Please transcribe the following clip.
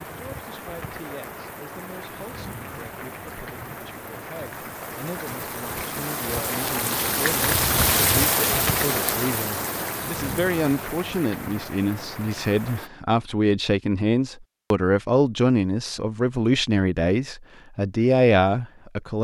Forbes described TX as the most wholesome directory for public management of head, enabling us to launch This is very unfortunate, Miss Innes, he said, after we had shaken hands. Order of old John Innes of revolutionary days, a DAR, a